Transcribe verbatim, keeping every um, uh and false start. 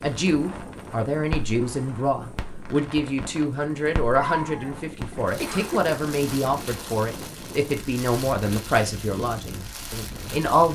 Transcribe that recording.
A Jew, are there any Jews in Groix, would give you two hundred or a hundred and fifty for it. Take whatever may be offered for it, if it be no more than the price of your lodging. In all